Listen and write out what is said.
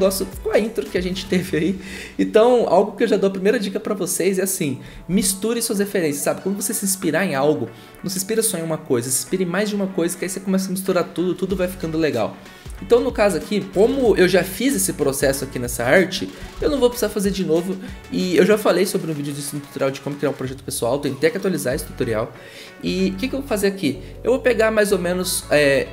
ficou a intro que a gente teve aí. Então, algo que eu já dou a primeira dica pra vocês é assim, misture suas referências, sabe? Quando você se inspirar em algo, não se inspira só em uma coisa, se inspire em mais de uma coisa, que aí você começa a misturar tudo, tudo vai ficando legal. Então, no caso aqui, como eu já fiz esse processo aqui nessa arte, eu não vou precisar fazer de novo. E eu já falei sobre um vídeo disso no tutorial de como criar um projeto pessoal, tentei atualizar esse tutorial. E o que eu vou fazer aqui? Eu vou pegar mais ou menos